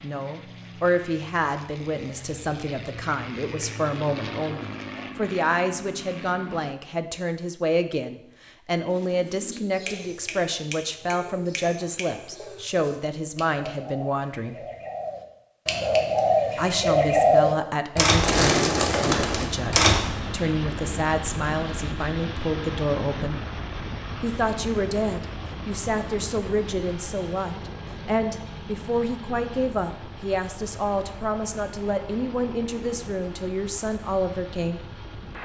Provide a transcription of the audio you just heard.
No, or if he had been witness to something of the kind, it was for a moment only, for the eyes which had gone blank had turned his way again, and only a disconnected expression which fell from the judge's lips showed that his mind had been wandering. "I shall miss Bella at every turn," muttered the judge, turning with a sad smile as he finally pulled the door open. "He thought you were dead. You sat there so rigid and so white. And, before he quite gave up, he asked us all to promise not to let anyone enter this room till your son Oliver came."